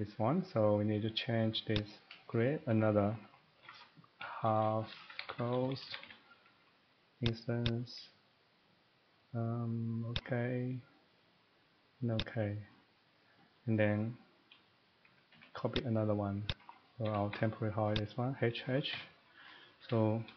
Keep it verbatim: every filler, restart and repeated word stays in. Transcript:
this one, so we need to change this, create another half closed instance. Um, okay, and okay, and then copy another one. So our temporary hide is one H H. So